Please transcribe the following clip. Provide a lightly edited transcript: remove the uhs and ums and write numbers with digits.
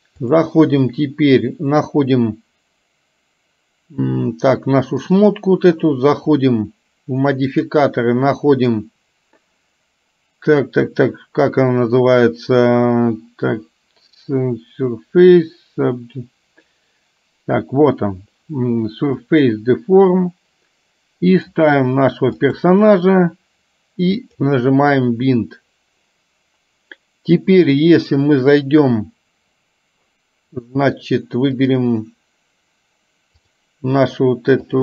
Заходим теперь, находим так, нашу шмотку вот эту, заходим в модификаторы, находим, так, как она называется, так, Surface, так, вот он, Surface Deform, и ставим нашего персонажа и нажимаем Bind. Теперь, если мы зайдем, значит, выберем нашу вот эту